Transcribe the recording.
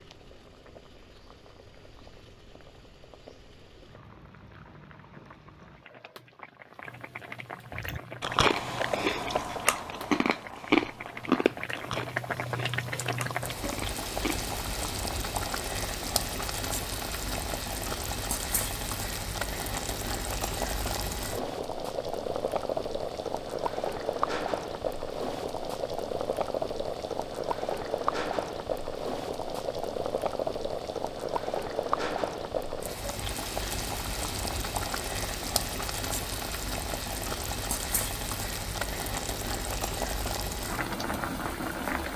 (no speech)